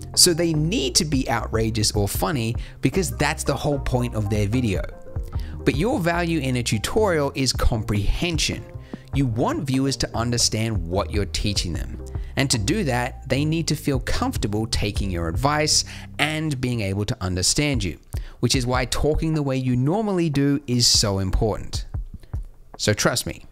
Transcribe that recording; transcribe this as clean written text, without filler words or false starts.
So they need to be outrageous or funny because that's the whole point of their video. But your value in a tutorial is comprehension. You want viewers to understand what you're teaching them. And to do that, they need to feel comfortable taking your advice and being able to understand you, which is why talking the way you normally do is so important. So trust me,